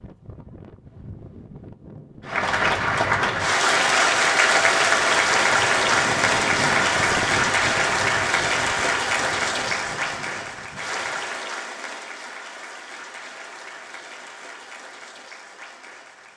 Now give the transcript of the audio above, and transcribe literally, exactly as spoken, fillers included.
(no speech)